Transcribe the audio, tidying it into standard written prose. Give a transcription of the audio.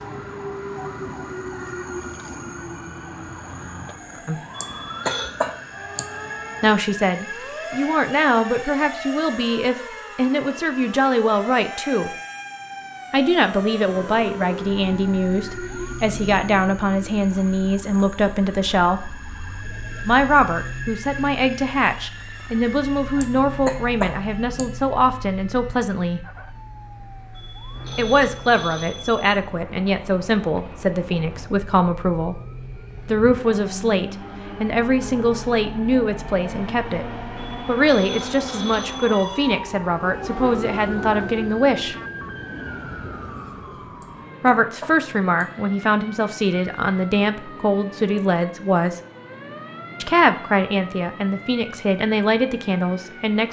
Now she said, "You aren't now, but perhaps you will be and it would serve you jolly well right, too." "I do not believe it will bite," Raggedy Andy mused, as he got down upon his hands and knees and looked up into the shell. "My Robert, who set my egg to hatch, in the bosom of whose Norfolk raiment I have nestled so often and so pleasantly." "It was clever of it, so adequate and yet so simple," said the Phoenix, with calm approval. "The roof was of slate, and every single slate knew its place and kept it." "But really, it's just as much good old Phoenix," said Robert. "Suppose it hadn't thought of getting the wish." Robert's first remark, when he found himself seated on the damp, cold, sooty leads, was, "Cab!" cried Anthea, and the Phoenix hid, and they lighted the candles, and next